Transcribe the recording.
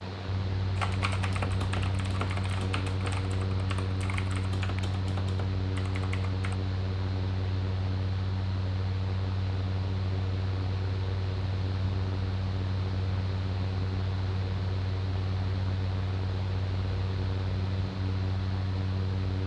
(no speech)